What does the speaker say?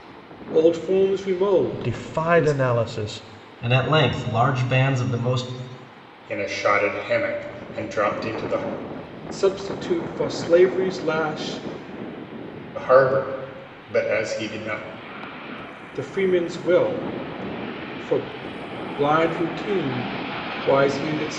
Old forms we mold, defied analysis. And at length, large bands of the most in a shotted hammock and dropped into the substitute for slavery's lash. The harbor, but as he did not. The freeman's will, for blind routine, wise ended